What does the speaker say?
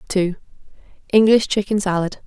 2. English chicken salad.